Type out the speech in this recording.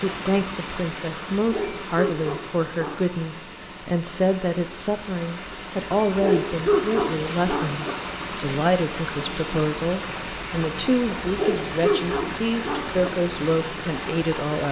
He thanked the Princess most heartily for her goodness, and said that its sufferings had already been greatly lessened. Delighted with this proposal, and the two wicked wretches seized Ferko's loaf and ate it all up.